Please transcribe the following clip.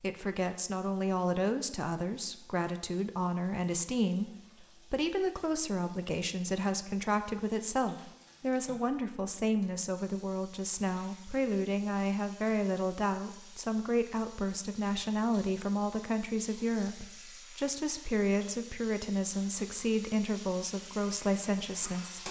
It forgets not only all it owes to others, gratitude, honor, and esteem, but even the closer obligations it has contracted with itself. There is a wonderful sameness over the world just now, preluding, I have very little doubt, some great outburst of nationality from all the countries of Europe, just as periods of Puritanism succeed intervals of gross licentiousness.